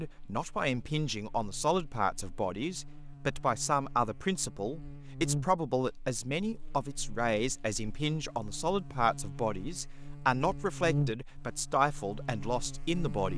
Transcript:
not by impinging on the solid parts of bodies, but by some other principle, it's probable that as many of its rays as impinge on the solid parts of bodies are not reflected but stifled and lost in the body.